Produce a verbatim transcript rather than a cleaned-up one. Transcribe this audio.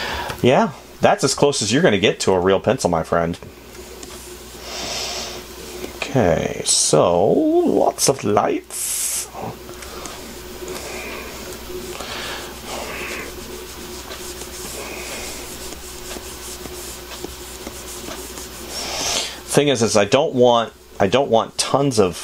Yeah, that's as close as you're going to get to a real pencil, my friend. Okay, so lots of lights. Thing is, is I don't want I don't want tons of